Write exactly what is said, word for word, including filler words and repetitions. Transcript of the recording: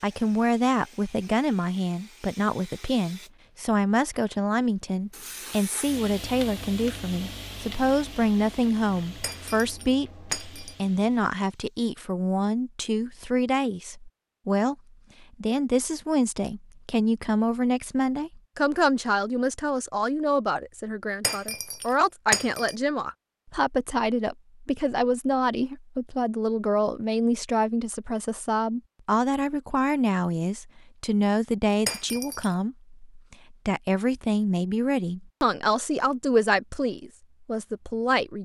I can wear that with a gun in my hand, but not with a pen. So I must go to Lymington and see what a tailor can do for me. Suppose bring nothing home, first beat, and then not have to eat for one, two, three days. Well, then this is Wednesday. Can you come over next Monday? Come, come, child, you must tell us all you know about it, said her grandfather, or else I can't let Jim off. Papa tied it up because I was naughty, replied the little girl, vainly striving to suppress a sob. All that I require now is to know the day that you will come, that everything may be ready. Elsie, I'll do as I please, was the polite